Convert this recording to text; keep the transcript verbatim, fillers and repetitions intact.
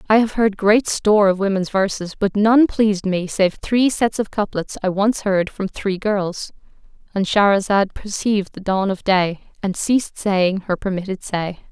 I have heard great store of women's verses, but none pleased me save three sets of couplets I once heard from three girls. And Shahrazad perceived the dawn of day, and ceased saying her permitted say.